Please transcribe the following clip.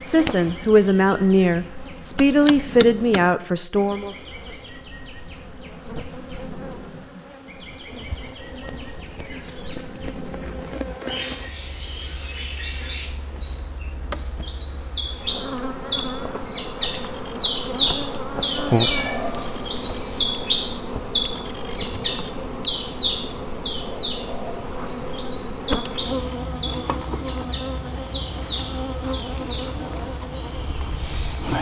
Sisson, who is a mountaineer, speedily fitted me out for storm or